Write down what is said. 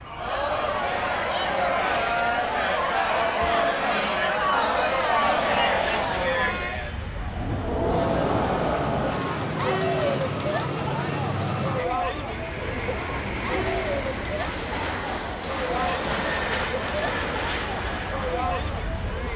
(no speech)